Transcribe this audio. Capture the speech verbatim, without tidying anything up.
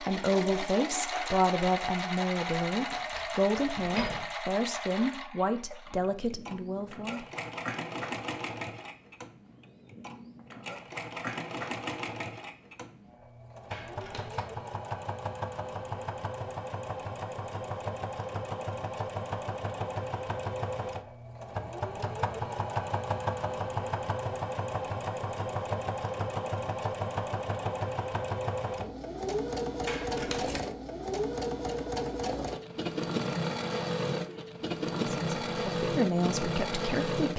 an oval face, broad above and narrow below, golden hair, fair skin, white, delicate, and well-formed. Nails were kept carefully